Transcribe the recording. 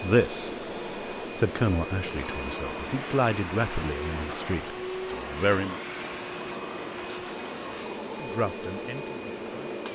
"This," said Colonel Ashley to himself as he glided rapidly along the street. "Very much." Grufton entered his